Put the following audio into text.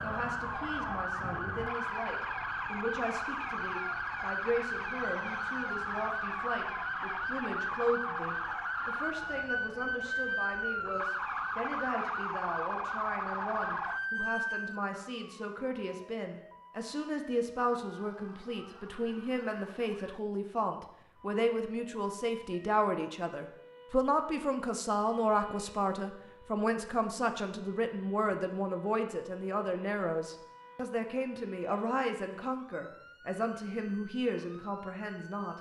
Thou hast appeased my son within this light, in which I speak to thee, by grace of her who to this lofty flight with plumage clothed thee. The first thing that was understood by me was, Benedight be thou, O trine and one, who hast unto my seed so courteous been. As soon as the espousals were complete between him and the faith at holy font, where they with mutual safety dowered each other, 'twill not be from Casale nor Aquasparta, from whence comes such unto the written word that one avoids it and the other narrows. As there came to me, arise and conquer, as unto him who hears and comprehends not.